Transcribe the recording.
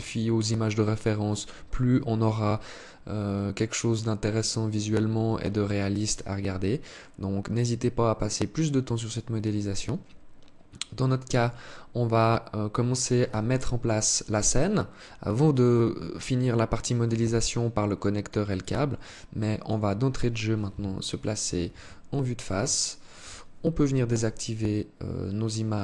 puis aux images de référence, plus on aura quelque chose d'intéressant visuellement et de réaliste à regarder. Donc n'hésitez pas à passer plus de temps sur cette modélisation. Dans notre cas, on va commencer à mettre en place la scène avant de finir la partie modélisation par le connecteur et le câble. Mais on va d'entrée de jeu maintenant se placer en vue de face. On peut venir désactiver nos images